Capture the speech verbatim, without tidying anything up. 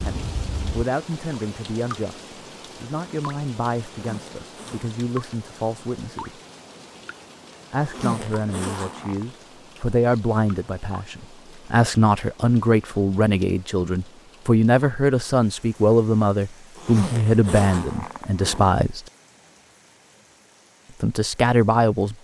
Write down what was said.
without intending to be unjust. Is not your mind biased against us because you listen to false witnesses? Ask not her enemy what she is, for they are blinded by passion. Ask not her ungrateful renegade children, for you never heard a son speak well of the mother whom he had abandoned and despised. Them to scatter Bibles